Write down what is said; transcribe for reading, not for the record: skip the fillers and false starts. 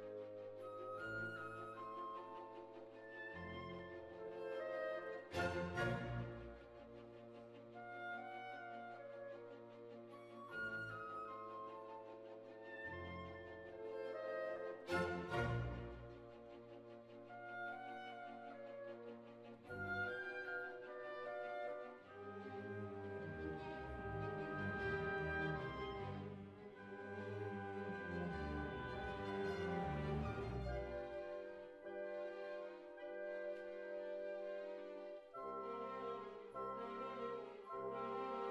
(no speech)